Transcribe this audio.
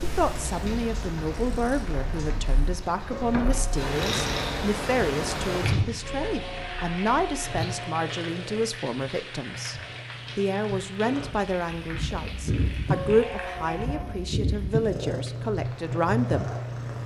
He thought suddenly of the noble burglar who had turned his back upon the mysterious, nefarious tools of his trade, and now dispensed margarine to his former victims. The air was rent by their angry shouts. A group of highly appreciative villagers collected round them.